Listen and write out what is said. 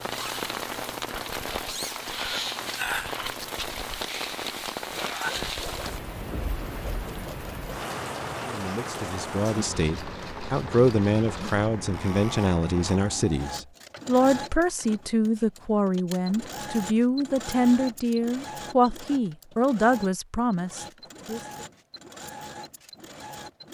In the midst of his broad estate, outgrow the man of crowds and conventionalities in our cities. Lord Percy to the quarry went, to view the tender deer, quoth he. Earl Douglas promised.